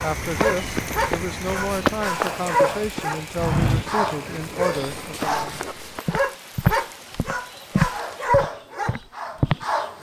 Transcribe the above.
After this, there was no more time for conversation until we were seated in order of the line.